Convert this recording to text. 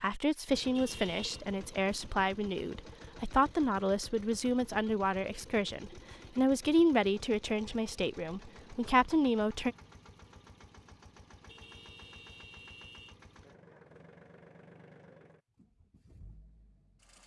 After its fishing was finished and its air supply renewed, I thought the Nautilus would resume its underwater excursion, and I was getting ready to return to my stateroom when Captain Nemo turned.